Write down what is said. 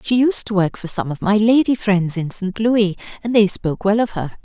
She used to work for some of my lady friends in St. Louis, and they spoke well of her.